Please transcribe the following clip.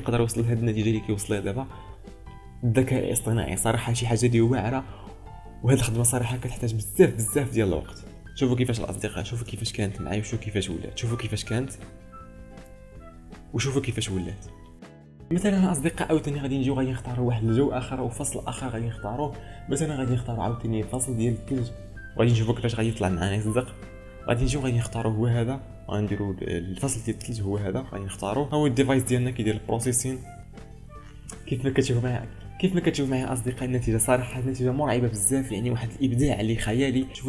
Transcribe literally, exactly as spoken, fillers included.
يقدر يوصل لهاد النتيجه اللي كيوصل لها دابا. الذكاء الاصطناعي صراحه شي حاجه اللي واعره، وهاد الخدمه صراحه كتحتاج بزاف بزاف ديال الوقت. شوفوا كيفاش الاصدقاء، شوفوا كيفاش كانت معايا وشوفوا كيفاش ولات، شوفوا كيفاش كانت وشوفوا كيفاش ولات. مثلا الاصدقاء عاوتاني غادي نجيو غادي نختاروا واحد الجو اخر وفصل اخر غادي نختاروه. مثلا غادي نختاروا عاوتاني الفصل ديال الثلج، غادي نشوفوا كيفاش غادي يطلع معنا يصدق. غادي نجيو غادي نختاروه هو هذا، غنديروا الفصل ديال الثلج هو هذا غادي نختاروه. ها هو الديفايس ديالنا كيدير البروسيسين. كيف ما كتشوفوا معايا كيف ما كتشوفوا معايا اصدقاء النتيجه صراحه النتيجه مرعبه بزاف، يعني واحد الابداع اللي خيالي.